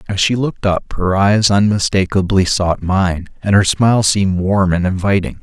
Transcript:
As she looked up, her eyes unmistakably sought mine, and her smile seemed warm and inviting.